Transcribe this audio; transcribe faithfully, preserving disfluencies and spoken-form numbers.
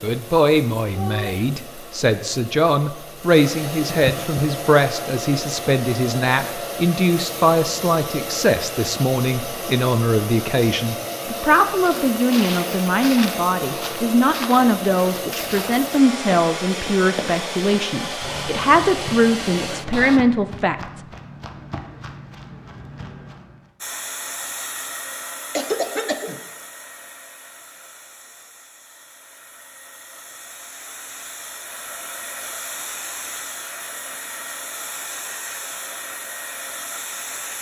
"Good boy, my maid," said Sir John, raising his head from his breast as he suspended his nap, induced by a slight excess this morning in honour of the occasion. The problem of the union of the mind and the body is not one of those which present themselves in pure speculation. It has its roots in experimental facts.